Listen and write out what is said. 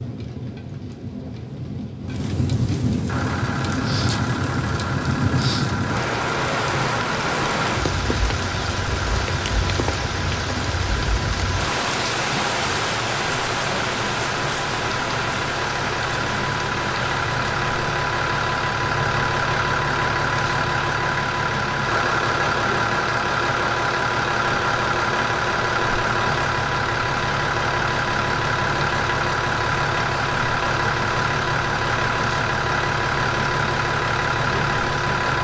(no speech)